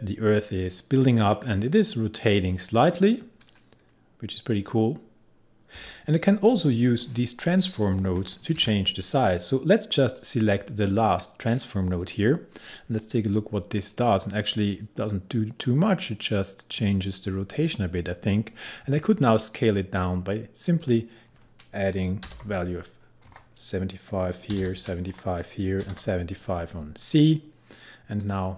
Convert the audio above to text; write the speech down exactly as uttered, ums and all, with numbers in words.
the Earth is building up and it is rotating slightly, which is pretty cool. And it can also use these transform nodes to change the size. So let's just select the last transform node here. Let's take a look what this does. And actually it doesn't do too much. It just changes the rotation a bit, I think. And I could now scale it down by simply adding value of seventy-five here, seventy-five here, and seventy-five on C. And now